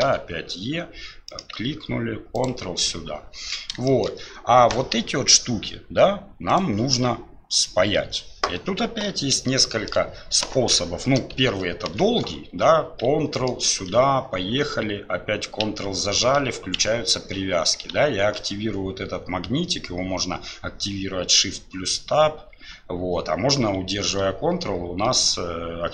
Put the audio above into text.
опять Е, кликнули, Ctrl сюда. Вот. А вот эти вот штуки, да, нам нужно спаять. И тут опять есть несколько способов. Ну, первый это долгий, да, Ctrl сюда, поехали, опять Ctrl зажали, включаются привязки, да. Я активирую вот этот магнитик, его можно активировать Shift плюс Tab, вот, а можно, удерживая Ctrl, у нас